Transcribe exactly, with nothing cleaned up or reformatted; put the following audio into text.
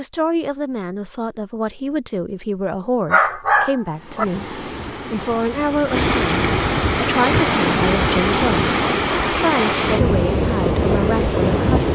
The story of the man who thought of what he would do if he were a horse came back to me, and for an hour or so I tried to think I was Jim Crow, trying to get away and hide from my rascally husband.